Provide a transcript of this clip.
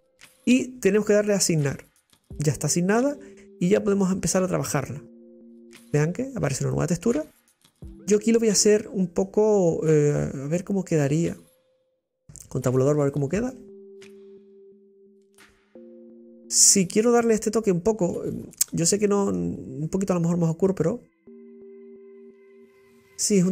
Y tenemos que darle a asignar. Ya está asignada y ya podemos empezar a trabajarla. Vean que aparece una nueva textura. Yo aquí lo voy a hacer un poco, a ver cómo quedaría. Con tabulador, a ver cómo queda. Si quiero darle este toque un poco, yo sé que no, un poquito a lo mejor más oscuro, pero sí, es un